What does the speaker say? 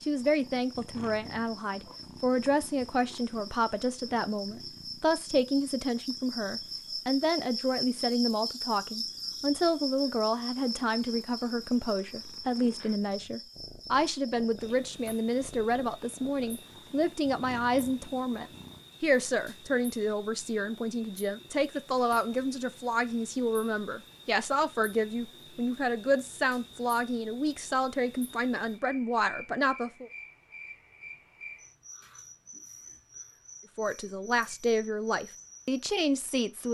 She was very thankful to her Aunt Adelheid for addressing a question to her papa just at that moment, thus taking his attention from her, and then adroitly setting them all to talking, until the little girl had had time to recover her composure, at least in a measure. I should have been with the rich man the minister read about this morning, lifting up my eyes in torment. Here, sir, turning to the overseer and pointing to Jim, take the fellow out and give him such a flogging as he will remember. Yes, I'll forgive you, when you've had a good sound flogging and a week's solitary confinement on bread and water, but not before it to the last day of your life. You changed seats with